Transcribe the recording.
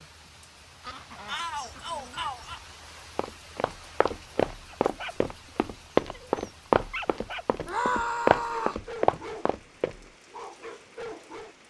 (no speech)